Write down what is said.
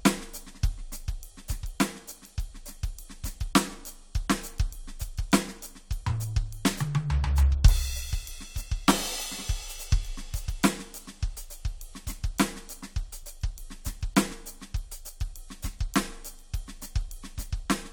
(no speech)